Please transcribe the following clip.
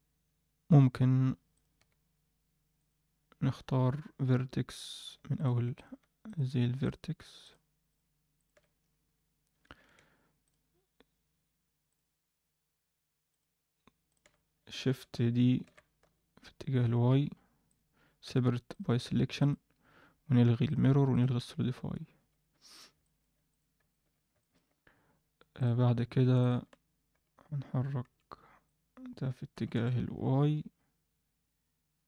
ممكن نختار فيرتكس من أول زي الفيرتكس، شيفت دي في اتجاه الواي، separate by selection، ونلغي الميرور ونلغي السوليديفاي. بعد كده هنحرك ده في اتجاه الواي،